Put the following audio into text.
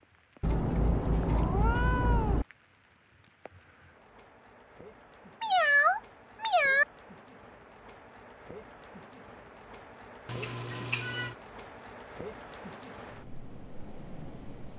(no speech)